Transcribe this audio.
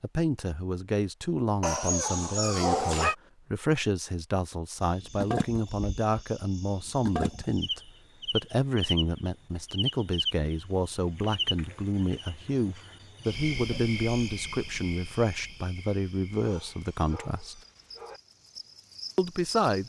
A painter who has gazed too long upon some glaring colour refreshes his dazzled sight by looking upon a darker and more sombre tint. But everything that met Mr. Nickleby's gaze wore so black and gloomy a hue that he would have been beyond description refreshed by the very reverse of the contrast. Besides,